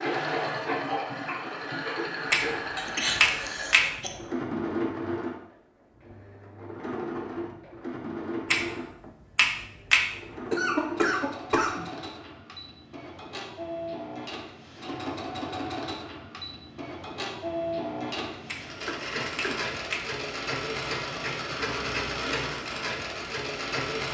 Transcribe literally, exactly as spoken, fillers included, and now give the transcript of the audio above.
(no speech)